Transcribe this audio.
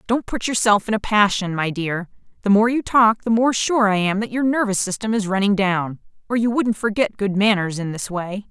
Don't put yourself in a passion, my dear. The more you talk, the more sure I am that your nervous system is running down, or you wouldn't forget good manners in this way.